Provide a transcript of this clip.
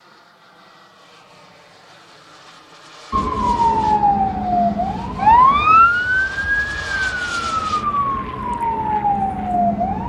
(no speech)